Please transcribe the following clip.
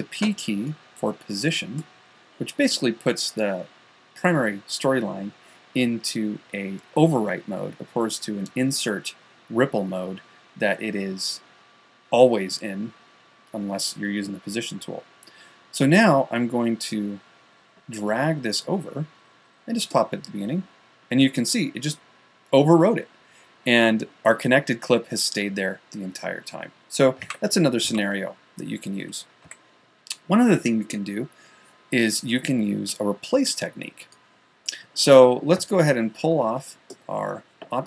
the P key for position, which basically puts the primary storyline into a overwrite mode opposed to an insert ripple mode that it is always in unless you're using the position tool. So now I'm going to drag this over and just pop it at the beginning, and you can see it just overwrote it, and our connected clip has stayed there the entire time. So that's another scenario that you can use. One other thing you can do is you can use a replace technique. So let's go ahead and pull off our